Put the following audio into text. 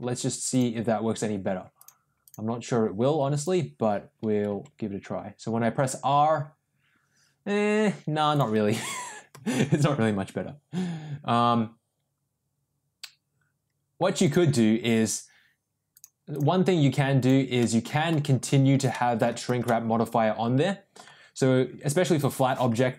let's just see if that works any better. I'm not sure it will, honestly, but we'll give it a try. So when I press R, nah, not really. It's not really much better. What you could do is, one thing you can do is you can continue to have that shrink wrap modifier on there. So especially for flat objects,